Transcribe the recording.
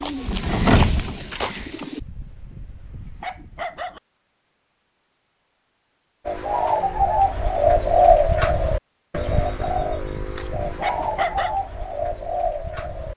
(no speech)